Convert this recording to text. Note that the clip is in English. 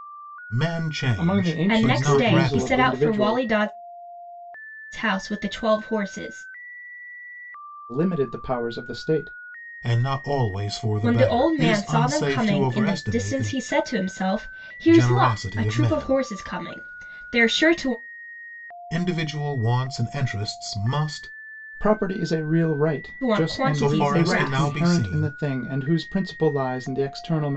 Man changed. And next day he set out for Wali Dad's house with the 12 horses. Limited the powers of the state. And not always for the better. When the old man saw them coming in the distance, he said to himself, "Here's luck, a troop of horses coming. They are sure to..." Individual wants and interests must... Property is a real right, just and so far as can now be seen in the thing, and whose principle lies in the external